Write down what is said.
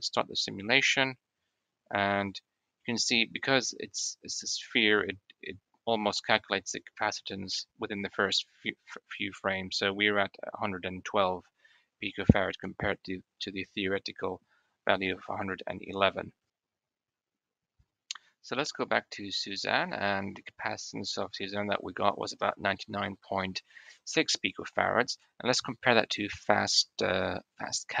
start the simulation, and you can see because it's a sphere, it almost calculates the capacitance within the first few frames. So we're at 112 picofarad compared to the theoretical value of 111. So let's go back to Suzanne, and the capacitance of Suzanne that we got was about 99.6 picofarads. And let's compare that to fast CAD.